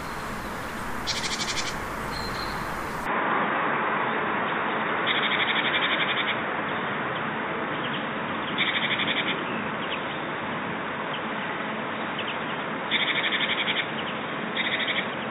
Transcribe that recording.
(no speech)